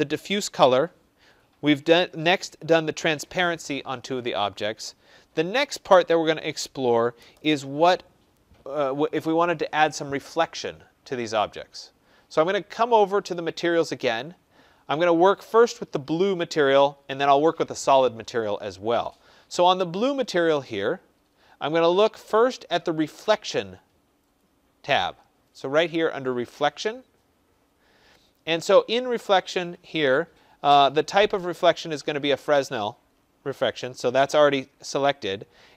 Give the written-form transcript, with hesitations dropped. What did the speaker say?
the diffuse color. We've next done the transparency on two of the objects. The next part that we're going to explore is what if we wanted to add some reflection to these objects. So I'm going to come over to the materials again. I'm going to work first with the blue material, and then I'll work with the solid material as well. So on the blue material here, I'm going to look first at the reflection tab. So right here under reflection. And so in reflection here, the type of reflection is going to be a Fresnel reflection, so that's already selected.